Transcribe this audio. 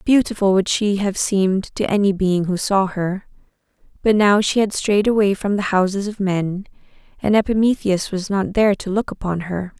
Beautiful would she have seemed to any being who saw her. But now she had strayed away from the houses of men, and Epimetheus was not there to look upon her.